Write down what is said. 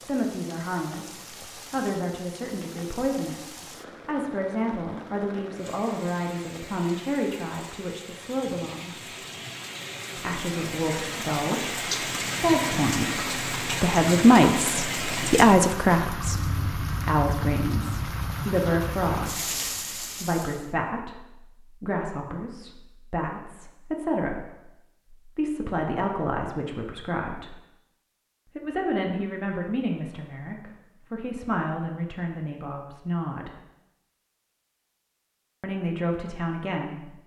Some of these are harmless. Others are to a certain degree poisonous, as, for example, are the leaves of all the varieties of the plum and cherry tribe to which the sloe belongs. Ashes of wolf's skull, stag's horn, the heads of mice, the eyes of crabs, owl's brains, liver of frogs, viper's fat, grasshoppers, bats, etc. These supplied the alkalis which were prescribed. It was evident he remembered meeting Mr. Merrick, for he smiled and returned the nabob's nod. Morning they drove to town again,